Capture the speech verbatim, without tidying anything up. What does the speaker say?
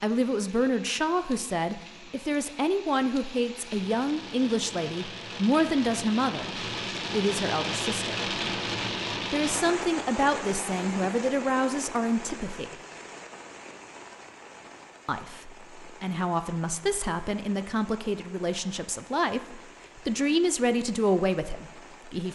I believe it was Bernard Shaw who said, if there is anyone who hates a young English lady more than does her mother, it is her elder sister. There is something about this saying, however, that arouses our antipathy. Life. And how often must this happen in the complicated relationships of life? The dream is ready to do away with him, be he